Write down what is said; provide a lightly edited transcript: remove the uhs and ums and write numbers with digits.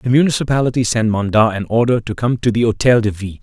The municipality sent Manda an order to come to the Hôtel de Ville.